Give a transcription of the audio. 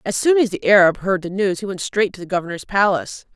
As soon as the Arab heard the news, he went straight to the governor's palace.